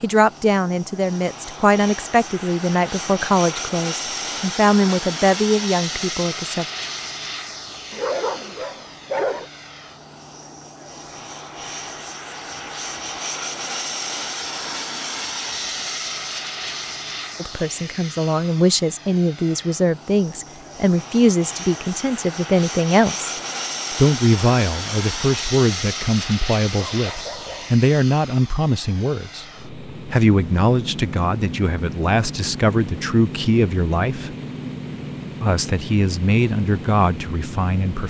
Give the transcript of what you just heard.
He dropped down into their midst quite unexpectedly the night before college closed, and found them with a bevy of young people at the supper. Person comes along and wishes any of these reserved things, and refuses to be contented with anything else. Don't revile are the first words that come from Pliable's lips, and they are not unpromising words. Have you acknowledged to God that you have at last discovered the true key of your life? Us that He is made under God to refine and perfect.